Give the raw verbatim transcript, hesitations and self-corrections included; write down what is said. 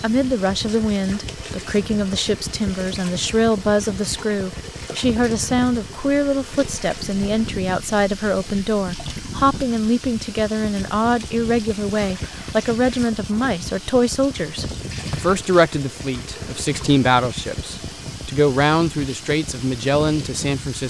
Amid the rush of the wind, the creaking of the ship's timbers, and the shrill buzz of the screw, she heard a sound of queer little footsteps in the entry outside of her open door, hopping and leaping together in an odd, irregular way, like a regiment of mice or toy soldiers. First directed the fleet of sixteen battleships to go round through the Straits of Magellan to San Francisco.